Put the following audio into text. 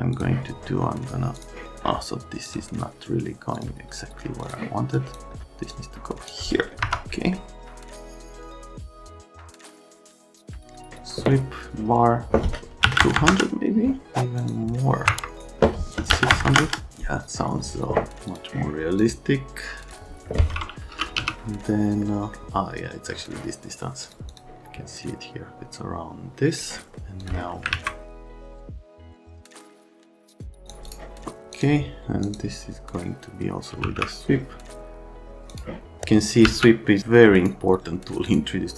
I'm going to do, I'm gonna, also this is not really going exactly where I wanted. This needs to go here, okay. Sweep bar 200 maybe, even more, 600. Yeah, it sounds much more realistic. And then, yeah, it's actually this distance. You can see it here, it's around this. And now, okay, and this is going to be also with a sweep. You can see sweep is very important tool in 3ds